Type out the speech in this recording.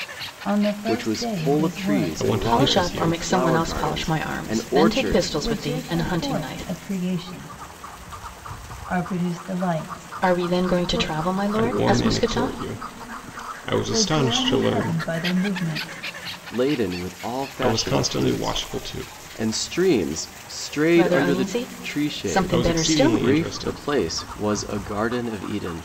which was full of trees. Polish up or make someone else polish my arms. Then take pistols with thee and a hunting knife. Of creation are produced the lights. Are we then going to travel, my lord? asked Mousqueton. I was astonished to learn. Laden with all fashion. I was constantly watchful too. And streams strayed under the tree shade. Something better still. The place was a Garden of Eden.